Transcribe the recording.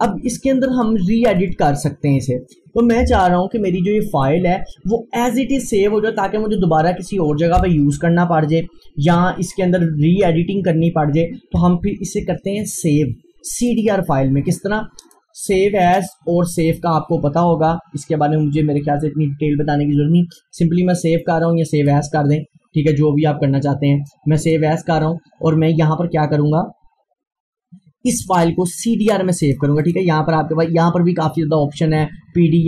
अब इसके अंदर हम री एडिट कर सकते हैं इसे। तो मैं चाह रहा हूँ कि मेरी जो ये फाइल है वो एज इट इज़ सेव हो जाए, ताकि मुझे दोबारा किसी और जगह पे यूज़ करना पड़ जाए या इसके अंदर री एडिटिंग करनी पड़ जाए। तो हम फिर इसे करते हैं सेव CDR फाइल में। किस तरह? सेव एज और सेव का आपको पता होगा, इसके बारे में मुझे मेरे ख्याल से इतनी डिटेल बताने की जरूरत नहीं। सिंपली मैं सेव कर रहा हूँ या सेव एज कर दें, ठीक है, जो भी आप करना चाहते हैं। मैं सेव एज कर रहा हूँ और मैं यहाँ पर क्या करूँगा, इस फाइल को CDR में सेव करूँगा, ठीक है। यहाँ पर आपके पास यहाँ पर भी काफ़ी ज़्यादा ऑप्शन है, PDF